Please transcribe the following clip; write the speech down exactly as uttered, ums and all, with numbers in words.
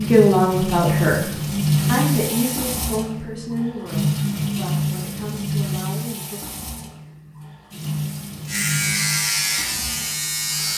get along without her. I'm the easiest spoken person in the world, but when it comes to allowing